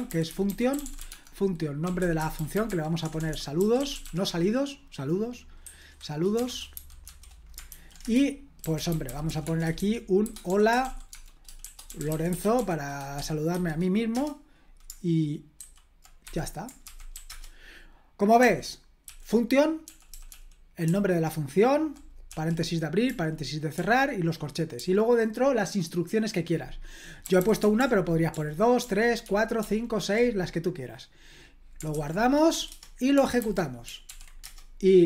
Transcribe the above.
que es function, nombre de la función, que le vamos a poner saludos, no salidos, saludos, y pues hombre, vamos a poner aquí un hola Lorenzo para saludarme a mí mismo y ya está. Como ves, function, el nombre de la función, paréntesis de abrir, paréntesis de cerrar y los corchetes. Y luego dentro las instrucciones que quieras. Yo he puesto una, pero podrías poner 2, 3, 4, 5, 6, las que tú quieras. Lo guardamos y lo ejecutamos. Y